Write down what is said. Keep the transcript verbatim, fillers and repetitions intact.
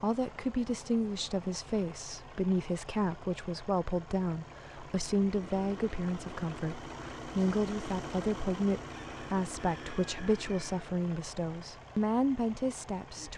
All that could be distinguished of his face, beneath his cap, which was well pulled down, assumed a vague appearance of comfort, mingled with that other poignant aspect which habitual suffering bestows. The man bent his steps